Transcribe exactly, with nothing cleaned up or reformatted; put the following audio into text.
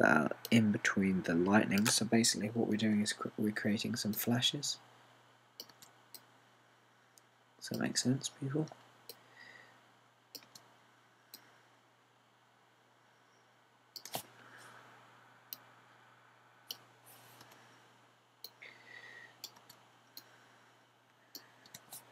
that in between the lightning. So basically what we're doing is we're creating some flashes. Does that make sense, people?